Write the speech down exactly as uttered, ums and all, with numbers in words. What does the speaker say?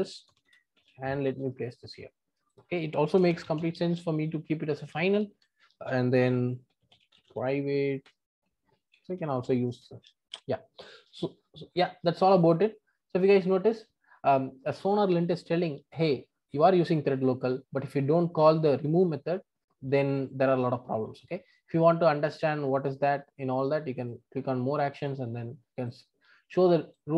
this and let me place this here. Okay, it also makes complete sense for me to keep it as a final and then private. So you can also use, yeah. So, so yeah, that's all about it. So if you guys notice, um, a Sonar lint is telling, hey, you are using thread local, but if you don't call the remove method, then there are a lot of problems. Okay. If you want to understand what is that in all that, you can click on more actions and then you can show the